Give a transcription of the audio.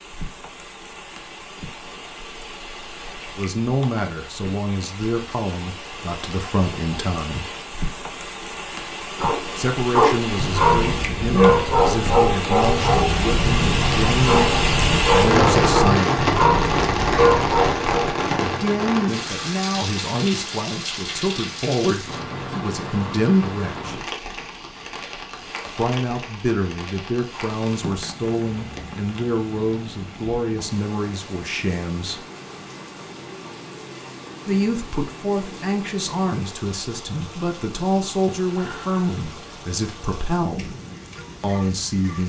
It was no matter so long as their column got to the front in time. Separation was as great to him as if he had launched a weapon of flaming flares of silence. Daring that now his army's flanks were tilted forward, he was a condemned wretch, crying out bitterly that their crowns were stolen and their robes of glorious memories were shams. The youth put forth anxious arms to assist him, but the tall soldier went firmly, as if propelled, on seething